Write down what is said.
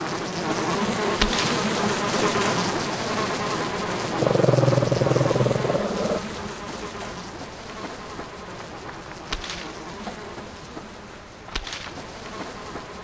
(no speech)